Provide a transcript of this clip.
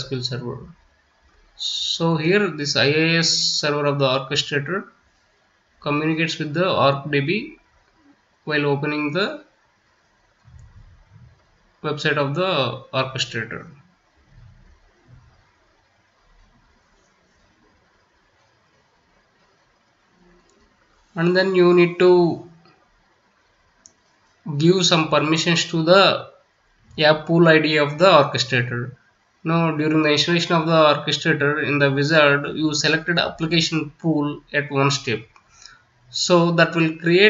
SQL server. So here this IIS server of the orchestrator communicates with the ArcDB while opening the website of the orchestrator. And then you need to give some permissions to the app pool ID of the orchestrator. Now during the installation of the orchestrator in the wizard, you selected application pool at one step. So that will create